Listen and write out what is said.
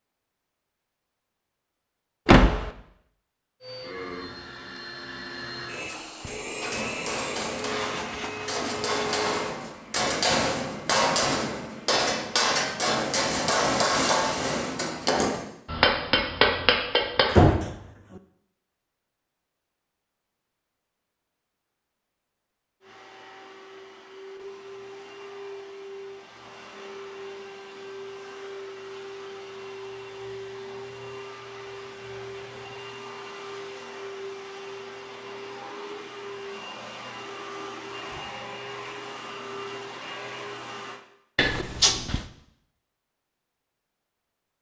(no speech)